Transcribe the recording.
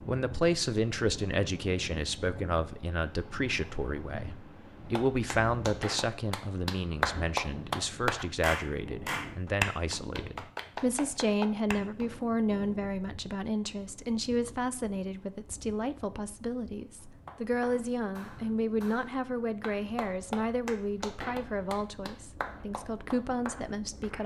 When the place of interest in education is spoken of in a depreciatory way, it will be found that the second of the meanings mentioned is first exaggerated and then isolated. Mrs. Jane had never before known very much about interest, and she was fascinated with its delightful possibilities. The girl is young, and we would not have her wed gray hairs, neither would we deprive her of all choice. Things called coupons that must be cut